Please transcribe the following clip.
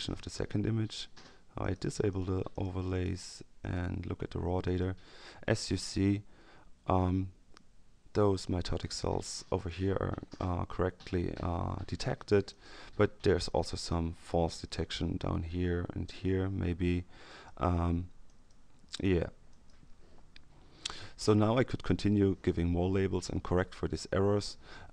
of the second image. I disable the overlays and look at the raw data. As you see, those mitotic cells over here are correctly detected, but there's also some false detection down here and here maybe. Yeah. So now I could continue giving more labels and correct for these errors.